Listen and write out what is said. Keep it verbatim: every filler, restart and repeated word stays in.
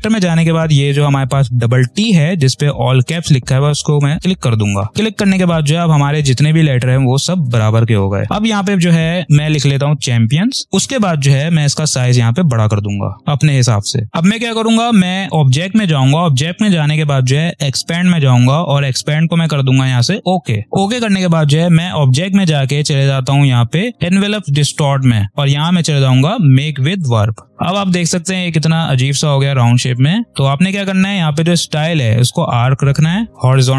में जाने के बाद ये जो हमारे पास डबल टी है जिसपे ऑल कैप्स लिखा है उसको मैं क्लिक कर दूंगा। क्लिक करने के बाद जो है अब हमारे जितने भी लेटर हैं वो सब बराबर के हो गए। अब यहाँ पे जो है मैं लिख लेता हूँ चैंपियंस। उसके बाद जो है मैं इसका साइज यहाँ पे बड़ा कर दूंगा अपने हिसाब से। अब मैं क्या करूंगा, मैं ऑब्जेक्ट में जाऊंगा, ऑब्जेक्ट में जाने के बाद जो है एक्सपेंड में जाऊंगा और एक्सपेंड को मैं कर दूंगा यहाँ से ओके। ओके करने के बाद जो है मैं ऑब्जेक्ट में जाके चले जाता हूँ यहाँ पे एनवेलप डिस्टॉर्ट में और यहाँ मैं चले जाऊंगा मेक विद वर्ब। अब आप देख सकते हैं ये कितना अजीब सा हो गया राउंड शेप में। तो आपने क्या करना है, यहाँ पे जो स्टाइल है उसको आर्क रखना है, हॉरिजॉन्टल